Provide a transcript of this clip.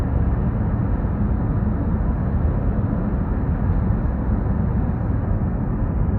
(no speech)